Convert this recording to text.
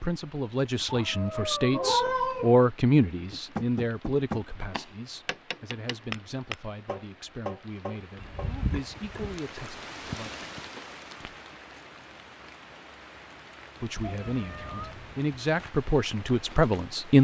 principle of legislation for states or communities in their political capacities, as it has been exemplified by the experiment we have made of it, is equally a testament about which we have any account, in exact proportion to its prevalence in